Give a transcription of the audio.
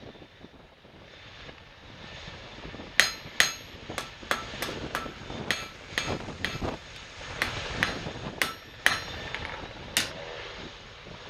(no speech)